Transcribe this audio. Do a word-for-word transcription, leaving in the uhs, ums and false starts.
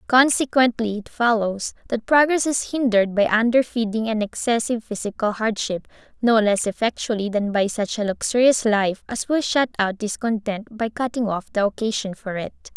Consequently, it follows that progress is hindered by underfeeding and excessive physical hardship, no less effectually than by such a luxurious life as will shut out discontent by cutting off the occasion for it.